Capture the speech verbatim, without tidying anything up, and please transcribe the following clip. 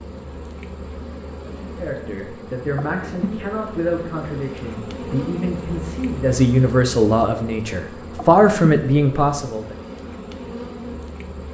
Character, that their maxim cannot without contradiction be even conceived as a universal law of nature, far from it being possible that